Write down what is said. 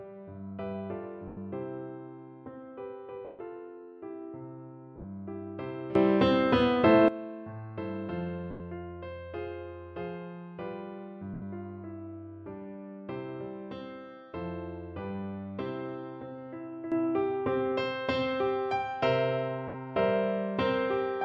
(no speech)